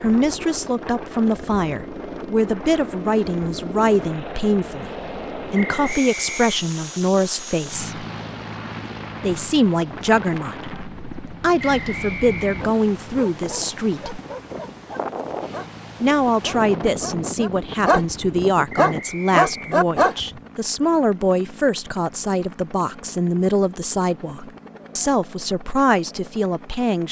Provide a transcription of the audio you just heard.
Her mistress looked up from the fire, where the bit of writing was writhing painfully, and caught the expression of Nora's face. "They seem like Juggernaut. I'd like to forbid their going through this street. Now I'll try this and see what happens to the Ark on its last voyage." The smaller boy first caught sight of the box in the middle of the sidewalk. Himself was surprised to feel a pang